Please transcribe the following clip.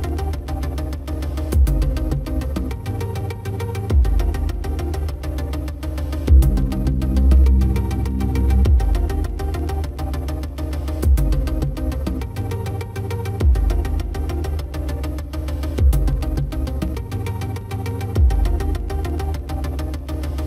(no speech)